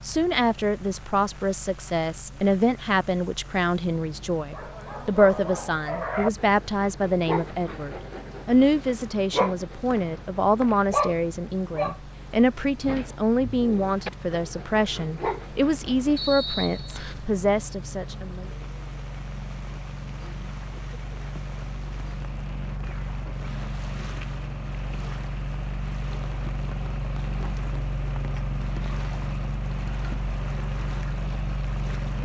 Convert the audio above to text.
Soon after this prosperous success, an event happened which crowned Henry's joy: the birth of a son, who was baptized by the name of Edward. A new visitation was appointed of all the monasteries in England, and a pretence only being wanted for their suppression, it was easy for a prince, possessed of such immense